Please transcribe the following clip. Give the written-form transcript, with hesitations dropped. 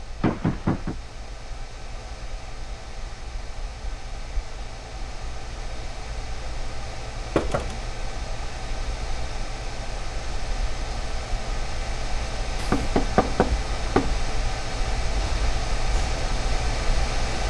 (no speech)